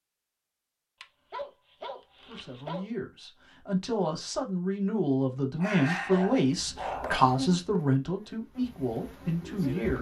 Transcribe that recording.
For several years, until a sudden renewal of the demand for lace causes the rental to equal in 2 years.